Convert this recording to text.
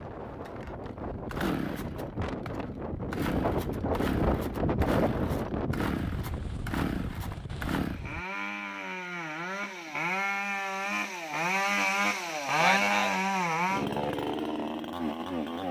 (no speech)